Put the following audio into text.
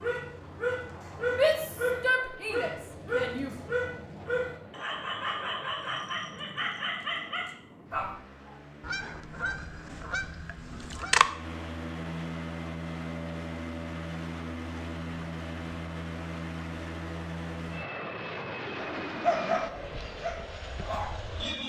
Mr. Penis, can you...